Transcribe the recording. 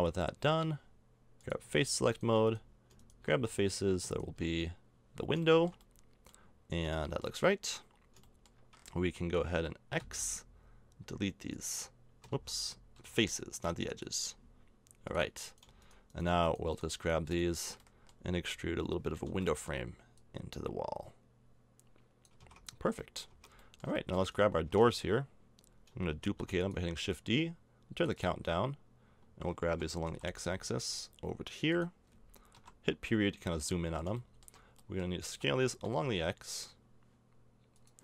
with that done, grab face select mode, grab the faces that will be the window, and that looks right. We can go ahead and X, delete these, whoops, faces, not the edges. All right, and now we'll just grab these and extrude a little bit of a window frame into the wall. Perfect. All right, now let's grab our doors here. I'm going to duplicate them by hitting Shift D, turn the count down, and we'll grab these along the X-axis over to here. Hit period to kind of zoom in on them. We're going to need to scale these along the X.